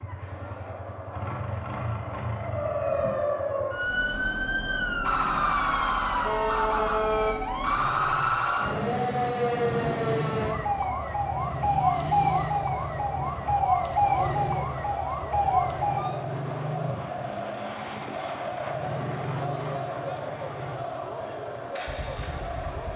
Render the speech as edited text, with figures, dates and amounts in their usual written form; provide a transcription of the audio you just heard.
(no speech)